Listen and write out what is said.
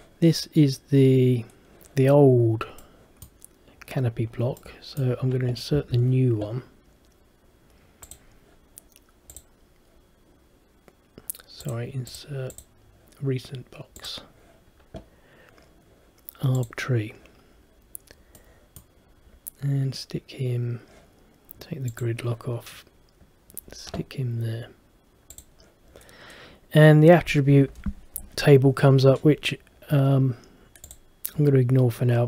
This is the old canopy block, so I'm going to insert the new one. Sorry, insert recent box. Arb tree. And stick him, take the grid lock off, stick him there. And the attribute table comes up, which I'm going to ignore for now.